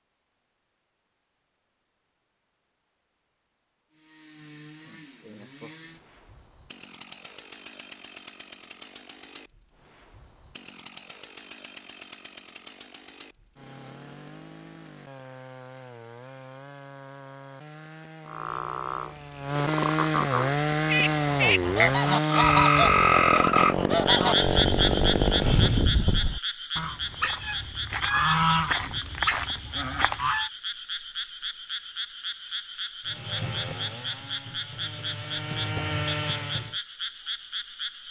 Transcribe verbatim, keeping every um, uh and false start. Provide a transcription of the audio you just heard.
Okay.